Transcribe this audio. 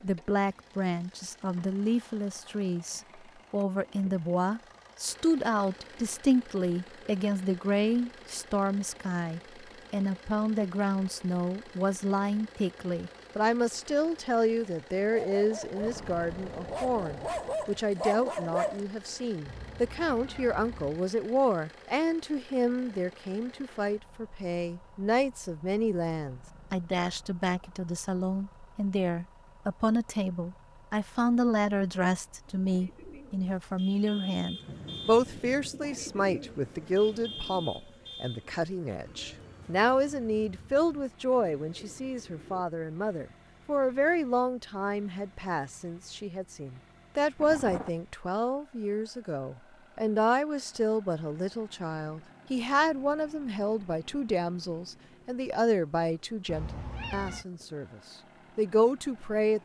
The black branches of the leafless trees over in the Bois stood out distinctly against the grey storm sky, and upon the ground snow was lying thickly. But I must still tell you that there is in this garden a horn, which I doubt not you have seen. The Count, your uncle, was at war, and to him there came to fight for pay knights of many lands. I dashed back into the salon, and there, upon a table, I found a letter addressed to me in her familiar hand. Both fiercely smite with the gilded pommel and the cutting edge. Now is Enide filled with joy when she sees her father and mother, for a very long time had passed since she had seen. That was, I think, 12 years ago, and I was still but a little child. He had one of them held by 2 damsels, and the other by 2 gentlemen, ass in service. They go to pray at